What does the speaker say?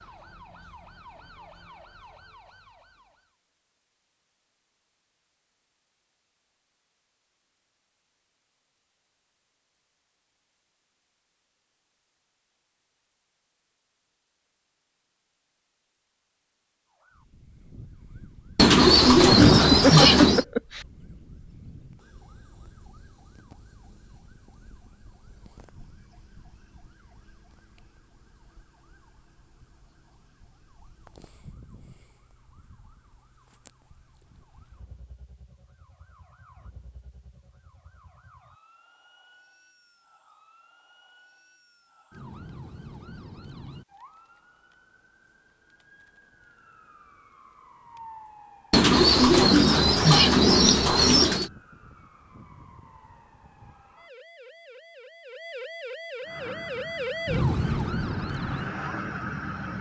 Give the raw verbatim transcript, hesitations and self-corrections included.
(no speech)